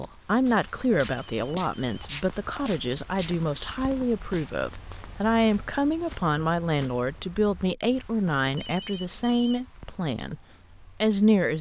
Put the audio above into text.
I'm not clear about the allotments, but the cottages I do most highly approve of, and I am coming upon my landlord to build me 8 or 9 after the same plan, as near as